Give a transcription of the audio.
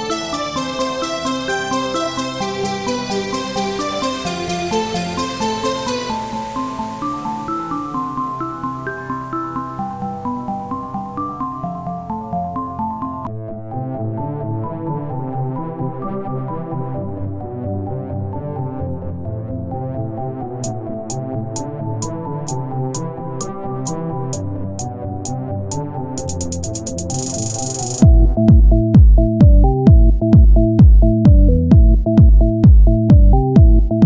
(no speech)